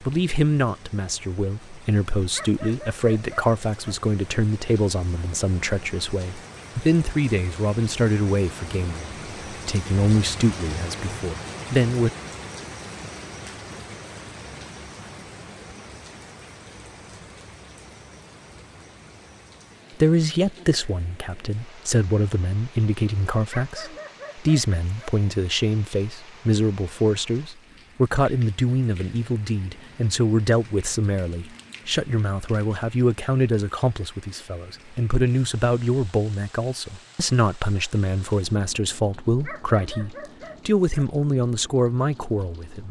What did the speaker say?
"Believe him not, Master Will," interposed Stutely, afraid that Carfax was going to turn the tables on them in some treacherous way. Within 3 days, Robin started away for Gamewell, taking only Stutely as before. Then, with "There is yet this one, Captain," said one of the men, indicating Carfax. These men, pointing to the shamefaced, miserable foresters, were caught in the doing of an evil deed, and so were dealt with summarily. Shut your mouth, or I will have you accounted as accomplice with these fellows, and put a noose about your bull neck also. "Let's not punish the man for his master's fault, Will," cried he. "Deal with him only on the score of my quarrel with him.